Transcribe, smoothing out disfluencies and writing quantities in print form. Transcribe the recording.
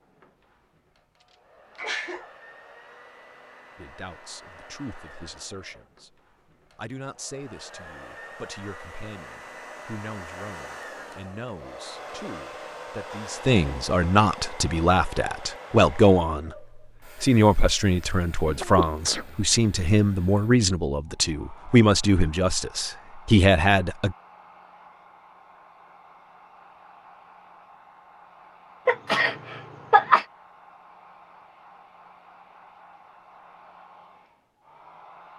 Doubts of the truth of his assertions. I do not say this to you, but to your companion, who knows Rome, and knows, too, that these things are not to be laughed at. Well, go on. Signor Pastrini turned towards Franz, who seemed to him the more reasonable of the two. We must do him justice. He had had a...